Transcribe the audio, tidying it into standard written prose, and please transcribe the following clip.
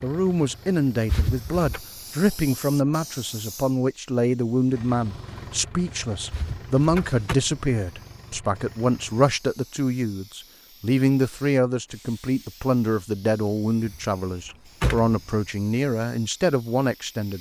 The room was inundated with blood, dripping from the mattresses upon which lay the wounded man. Speechless, the monk had disappeared. Spack at once rushed at the 2 youths, leaving the 3 others to complete the plunder of the dead or wounded travellers. For on approaching nearer, instead of one extended